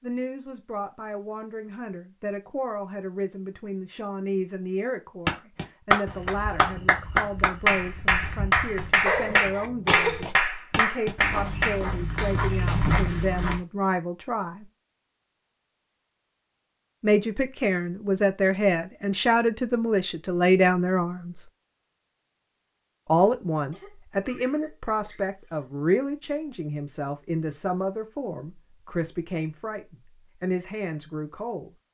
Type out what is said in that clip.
The news was brought by a wandering hunter that a quarrel had arisen between the Shawnees and the Iroquois, and that the latter had recalled their braves from the frontier to defend their own villages in case of hostilities breaking out between them and the rival tribe. Major Pitcairn was at their head and shouted to the militia to lay down their arms. All at once, at the imminent prospect of really changing himself into some other form, Chris became frightened, and his hands grew cold.